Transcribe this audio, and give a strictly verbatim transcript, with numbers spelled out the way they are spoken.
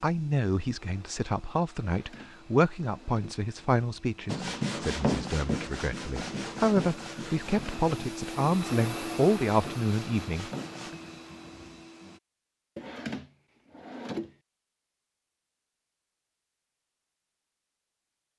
"I know he's going to sit up half the night working up points for his final speeches," said Missus Dermot regretfully. "However, we've kept politics at arm's length all the afternoon and evening."